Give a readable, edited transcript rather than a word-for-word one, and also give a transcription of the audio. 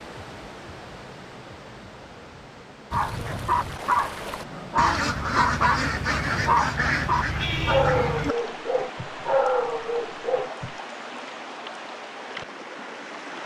(no speech)